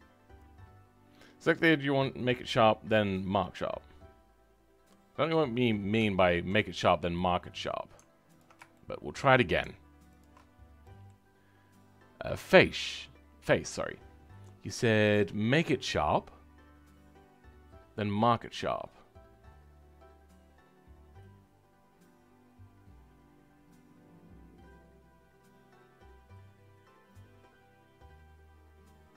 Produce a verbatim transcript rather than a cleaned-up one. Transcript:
Secondly, if you want to make it sharp, then mark sharp. I don't know what we mean by make it sharp, then mark it sharp. But we'll try it again. Uh, face. Face, sorry. You said make it sharp, then mark it sharp.